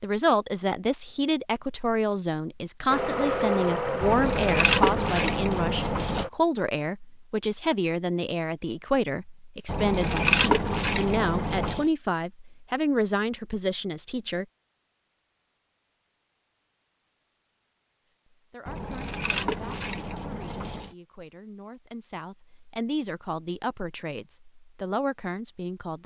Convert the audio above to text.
The result is that this heated equatorial zone is constantly sending up warm air caused by the inrush of colder air, which is heavier than the air at the equator, expanded by heat. And now, at 25, having resigned her position as teacher, there are currents flowing back to the upper regions of the equator, north and south, and these are called the upper trades, the lower currents being called